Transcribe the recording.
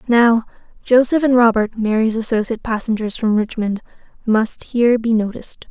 Now, Joseph and Robert, Mary's associate passengers from Richmond, must here be noticed.